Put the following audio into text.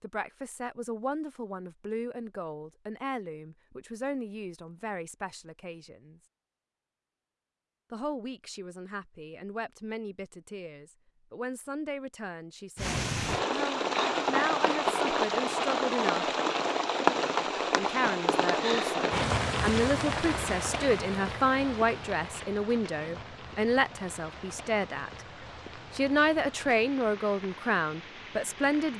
The breakfast set was a wonderful one of blue and gold, an heirloom which was only used on very special occasions. The whole week she was unhappy and wept many bitter tears, but when Sunday returned she said, "Now I have suffered and struggled enough." And Karen was there also, and the little princess stood in her fine white dress in a window and let herself be stared at. She had neither a train nor a golden crown, but splendid